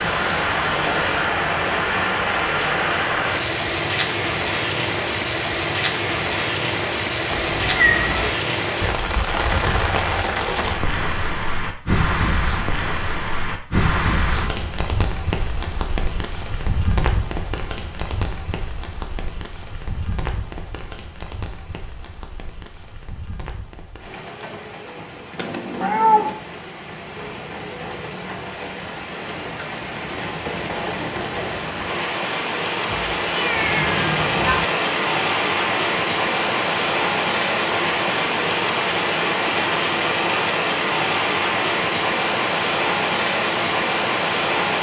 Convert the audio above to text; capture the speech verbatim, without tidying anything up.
(no speech)